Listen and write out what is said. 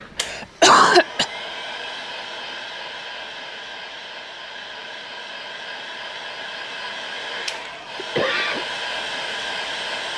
(no speech)